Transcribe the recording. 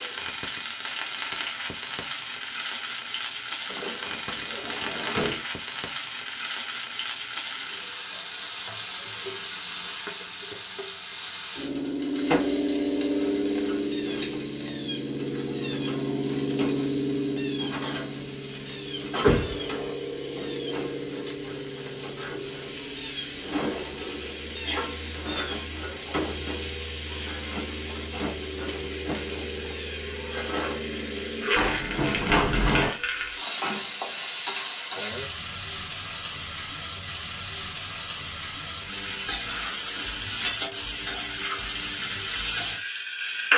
(no speech)